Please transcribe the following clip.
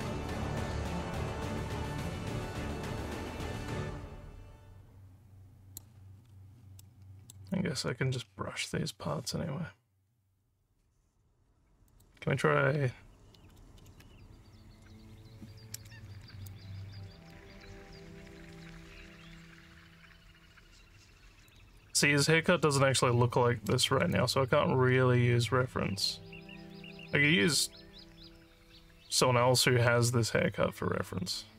I guess I can just brush these parts anyway. Can we try... See, his haircut doesn't actually look like this right now, so I can't really use reference. I could use someone else who has this haircut for reference.